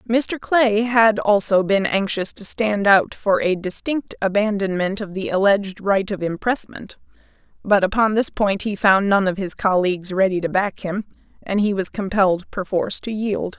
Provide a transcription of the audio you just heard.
Mr. Clay had also been anxious to stand out for a distinct abandonment of the alleged right of impressment, but upon this point he found none of his colleagues ready to back him, and he was compelled perforce to yield.